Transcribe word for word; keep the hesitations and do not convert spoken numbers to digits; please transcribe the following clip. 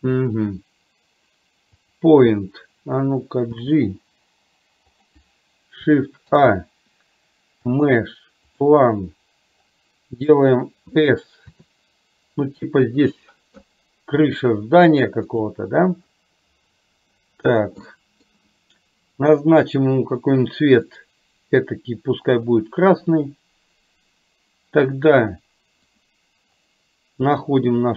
Угу. Point. А ну-ка, G. Shift A. Mesh. План. Делаем S. Ну, типа здесь крыша здания какого-то, да? Так. Назначим ему какой-нибудь цвет. Этакий, пускай будет красный. Тогда находим наш